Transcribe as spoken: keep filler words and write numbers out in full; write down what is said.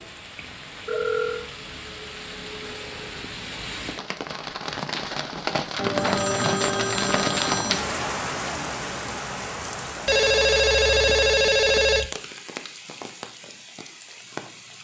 (no speech)